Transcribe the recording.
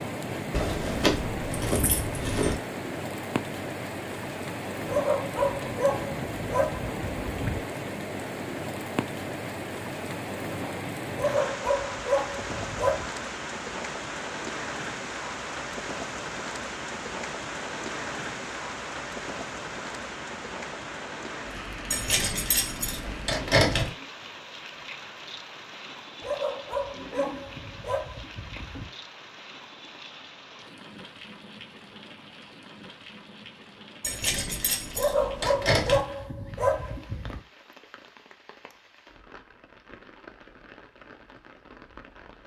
(no speech)